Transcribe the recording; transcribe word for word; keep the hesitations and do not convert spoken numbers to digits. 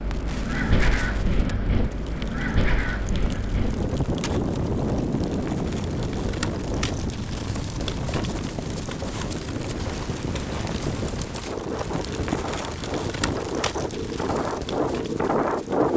(no speech)